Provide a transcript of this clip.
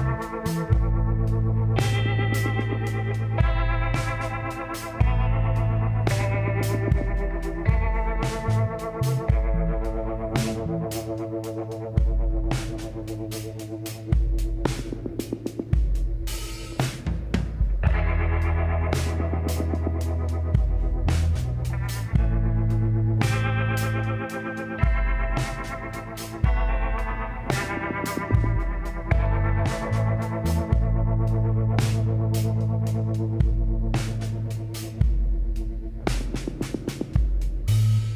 (no speech)